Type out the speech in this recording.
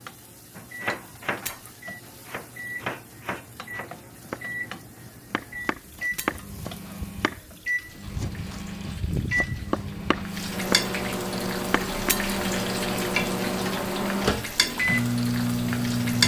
(no speech)